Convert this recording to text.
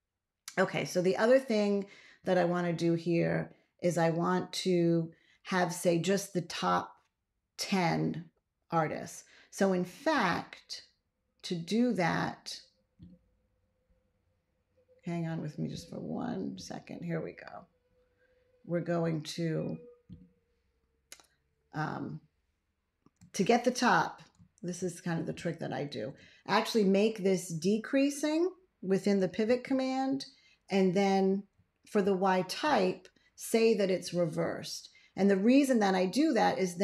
Okay, so the other thing that I want to do here is I want to have, say, just the top 10 artists. So in fact, to do that, hang on with me just for 1 second. Here we go. We're going to get the top, this is kind of the trick that I do. Actually make this decreasing within the pivot command, and then for the Y type, say that it's reversed. And the reason that I do that is